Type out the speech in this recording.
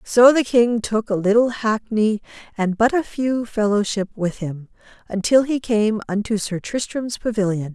So the king took a little hackney, and but a few fellowship with him, until he came unto Sir Tristram's pavilion.